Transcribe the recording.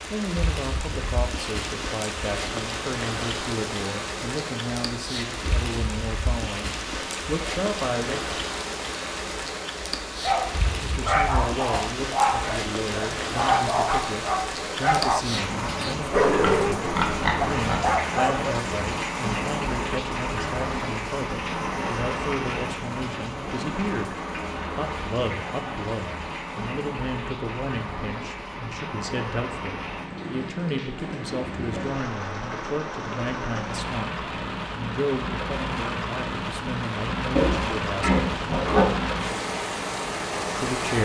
In a minute I'll put the officer for 5 captains, turning to the door and looking around to see if everyone were following. Look sharp, Isaac. Mr. Seymour Lowe looked at the lawyer, not Mr. Pickett, then at the scene, then at the lawyer, loud outright, and finally catching up his hat on the carpet, without further explanation, disappeared. Hot blood, hot blood. And the little man took a warning pinch and shook his head doubtfully. The attorney betook himself to his drawing room, the clerk to the bagpipe and swamp, and Joe determined to spend the night in the basket to the chair.